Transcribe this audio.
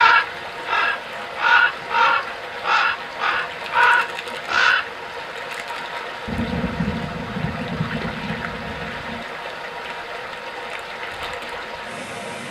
(no speech)